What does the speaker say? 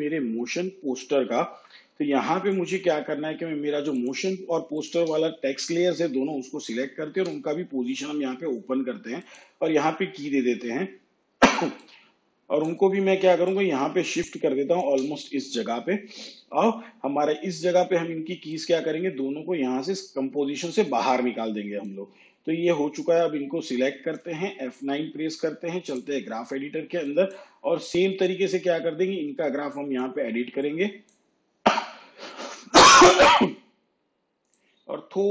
मेरे motion poster का। तो यहाँ पे मुझे क्या करना है कि मैं मेरा जो मोशन और पोस्टर वाला टेक्स्ट लेयर है दोनों उसको सिलेक्ट करते हैं और उनका भी पोजीशन हम यहाँ पे ओपन करते हैं और यहाँ पे की दे देते हैं और उनको भी मैं क्या करूंगा यहाँ पे शिफ्ट कर देता हूँ ऑलमोस्ट इस जगह पे। और हमारे इस जगह पे हम इनकी कीज क्या करेंगे, दोनों को यहाँ से कंपोजिशन से बाहर निकाल देंगे हम लोग। तो ये हो चुका है। अब इनको सिलेक्ट करते हैं, F9 प्रेस करते हैं, चलते हैं ग्राफ एडिटर के अंदर और सेम तरीके से क्या कर देंगे, इनका ग्राफ हम यहाँ पे एडिट करेंगे और